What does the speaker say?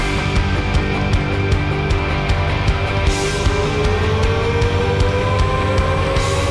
(no speech)